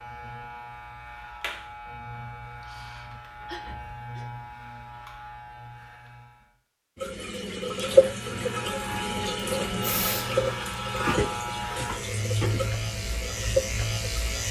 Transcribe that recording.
(no speech)